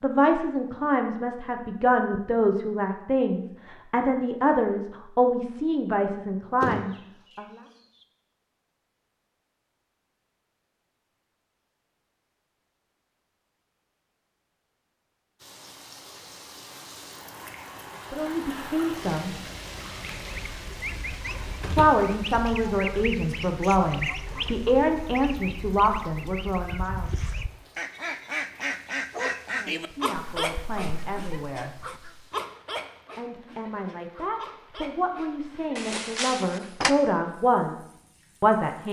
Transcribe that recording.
The vices and crimes must have begun with those who lack things, and then the others, always seeing vices and crimes, but only became so. Flowers in summer resort agents were blowing. The air in Answers to Lofton were growing mild. Were playing everywhere. And am I like that? But what were you saying that your lover, Rhoda, was? Was that him?